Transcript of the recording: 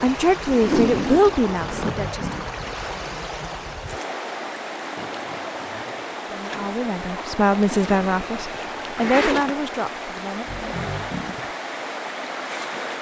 I'm dreadfully afraid it will be Mouse, the Duchess told her. "I'll remember," smiled Mrs. Van Raffles, and there the matter was dropped for the moment.